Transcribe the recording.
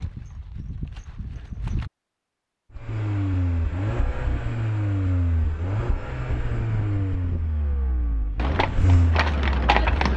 (no speech)